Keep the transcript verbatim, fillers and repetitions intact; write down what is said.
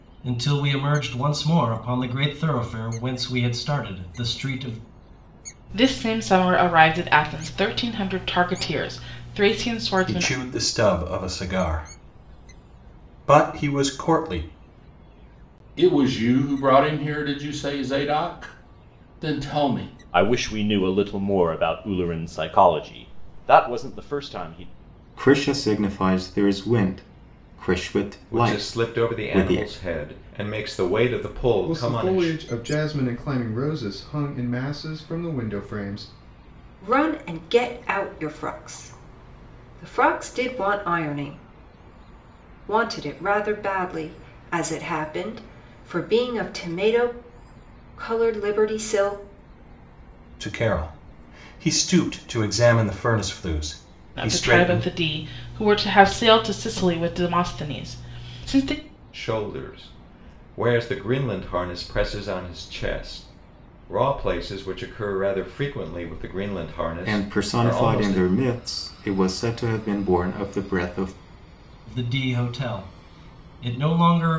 until we emerged once more upon the great thoroughfare whence we had started, the street of... This same summer arrived at Athens thirteen hundred targeteers, Thracian swordsmen... He chewed the stub of a cigar. But he was courtly. It was you who brought him here, did you say, Zadok? Then tell me. I wish we knew a little more about Ulurin's psychology. That wasn't the first time he... Krisha signifies there is wind. Krishwit, which has slipped over the animal's head and makes the weight of the pull Whilst come on. The foliage of jasmine and climbing roses hung in masses from the window frames. Run and get out your frocks. The frocks did want ironing. Wanted it rather badly, as it happened, for being of tomato-colored Liberty silk. To Carol. He stooped to examine the furnace flues. Of the tribe of the D, who were to have sailed to Sicily with Demosthenes. Since the shoulders, whereas the Greenland harness presses on his chest. Raw places which occur rather frequently with the Greenland harness. And personified in their myths, it was said to have been born of the breath of the D Hotel. It no longer